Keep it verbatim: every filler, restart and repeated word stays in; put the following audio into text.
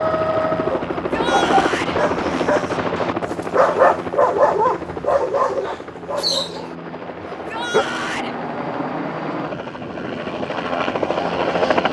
(no speech)